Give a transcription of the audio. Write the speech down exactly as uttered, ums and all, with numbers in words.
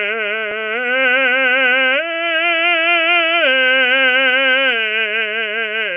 (no speech)